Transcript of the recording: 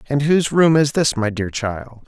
And whose room is this, my dear child?